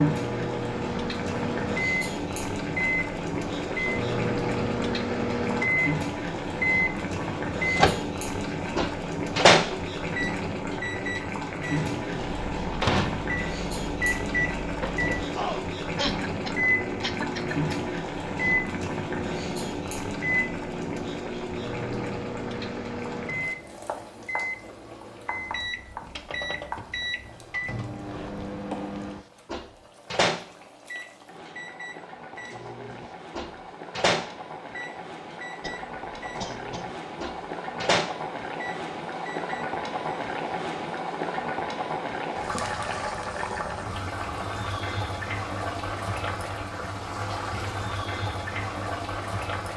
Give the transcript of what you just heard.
(no speech)